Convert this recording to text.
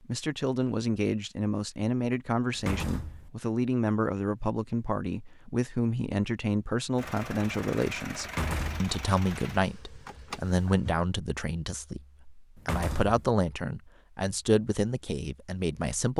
Mr. Tilden was engaged in a most animated conversation with a leading member of the Republican Party, with whom he entertained personal confidential relations. To tell me good night, and then went down to the train to sleep. And I put out the lantern, and stood within the cave, and made my simple